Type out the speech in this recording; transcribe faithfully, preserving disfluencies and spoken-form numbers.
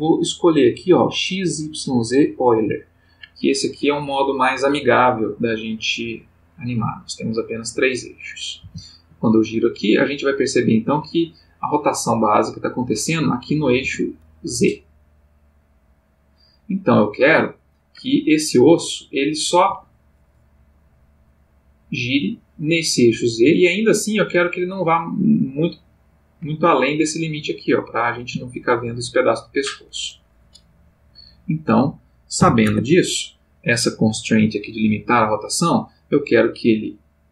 vou escolher aqui, ó, X Y Z Euler, que esse aqui é um modo mais amigável da gente animar. Nós temos apenas três eixos. Quando eu giro aqui, a gente vai perceber então que a rotação básica está acontecendo aqui no eixo Z. Então eu quero que esse osso ele só gire nesse eixo Z, e ainda assim eu quero que ele não vá muito, muito além desse limite aqui, para a gente não ficar vendo esse pedaço do pescoço. Então, sabendo disso, essa constraint aqui de limitar a rotação, eu quero que ele